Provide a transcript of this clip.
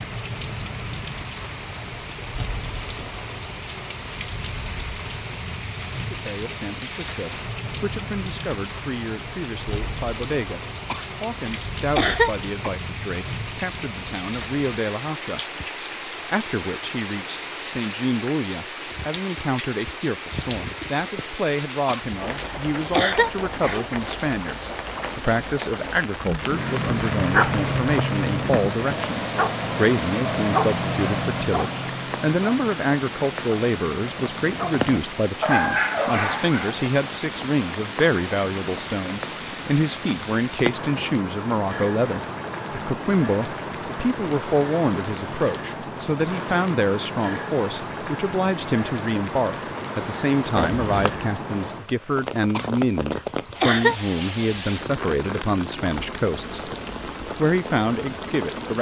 Bouteille of San Francisco, which had been discovered 3 years previously by Bodega. Hawkins, doubtless by the advice of Drake, captured the town of Rio de la Hacha, after which he reached St. Jean-d'Ulloa, having encountered a fearful storm. That which play had robbed him of, he resolved to recover from the Spaniards. The practice of agriculture was undergoing a transformation in all directions. Grazing was being substituted for tillage, and the number of agricultural laborers was greatly reduced by the change. On his fingers he had 6 rings of very valuable stones, and his feet were encased in shoes of Morocco leather. At Coquimbo, the people were forewarned of his approach, so that he found there a strong force, which obliged him to re-embark. At the same time arrived Captains Gifford and Min, from whom he had been separated upon the Spanish coasts, where he found a gibbet